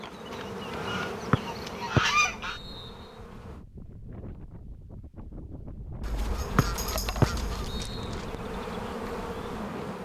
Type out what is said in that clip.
(no speech)